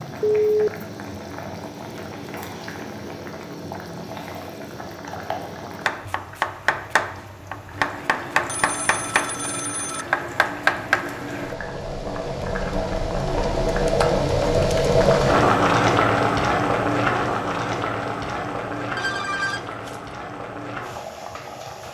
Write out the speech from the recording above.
(no speech)